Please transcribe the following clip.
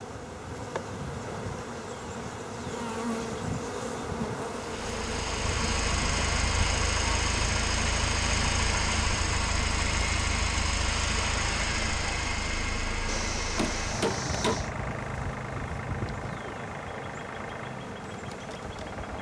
(no speech)